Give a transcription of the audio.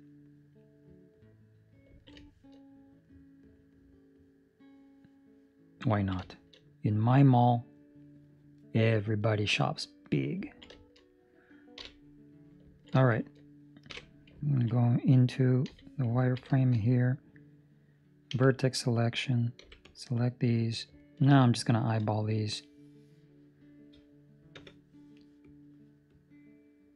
Why not? In my mall, everybody shops big. All right, I'm going into the wireframe here, vertex selection, select these. Now I'm just going to eyeball these.